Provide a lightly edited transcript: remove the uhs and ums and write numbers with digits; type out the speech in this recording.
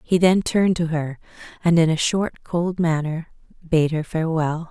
He then turned to her, and in a short, cold manner bade her farewell.